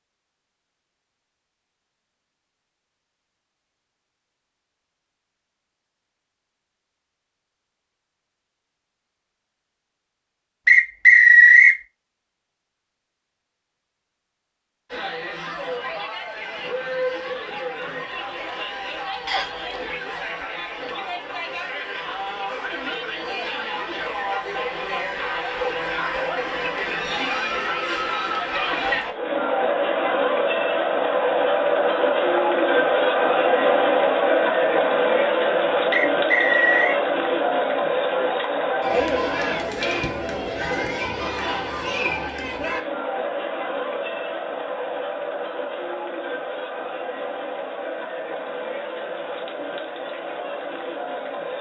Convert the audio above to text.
(no speech)